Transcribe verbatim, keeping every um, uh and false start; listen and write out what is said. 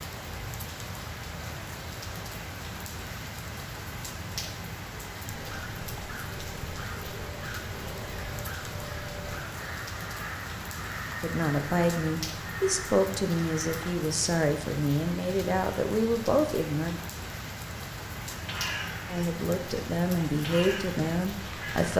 But not abide me. He spoke to me as if he was sorry for me and made it out that we were both ignorant. I had looked at them and behaved to them. I thought